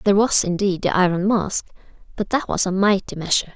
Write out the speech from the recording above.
There was indeed the Iron Mask, but that was a mighty measure.